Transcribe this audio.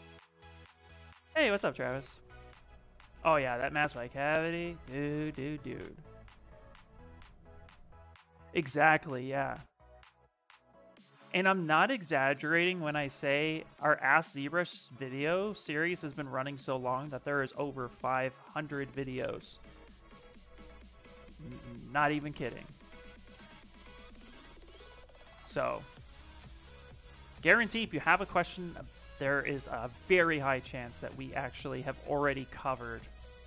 Hey, what's up, Travis? Oh yeah, that mass by cavity, dude. Exactly, yeah. And I'm not exaggerating when I say our Ask ZBrush video series has been running so long that there is over 500 videos. Not even kidding. So, guarantee if you have a question, there is a very high chance that we actually have already covered